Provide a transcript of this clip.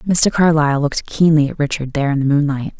Mr. Carlyle looked keenly at Richard there in the moonlight.